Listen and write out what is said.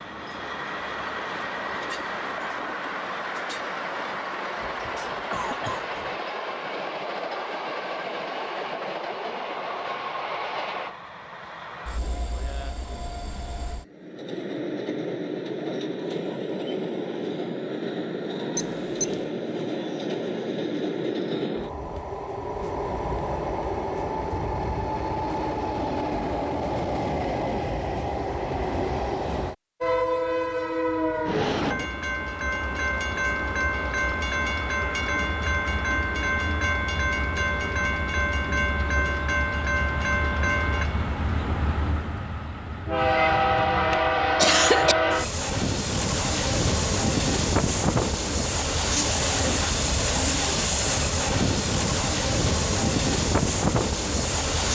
(no speech)